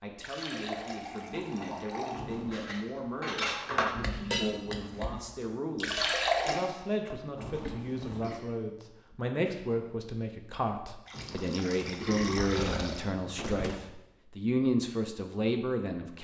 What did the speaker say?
I tell you that if we had forbidden it, there would have been yet more murder. The people would have lost their rulers. But our sledge was not fit to use on rough roads. My next work was to make a cart. At any rate, had grown weary of the eternal strife. The unions first of labor, then of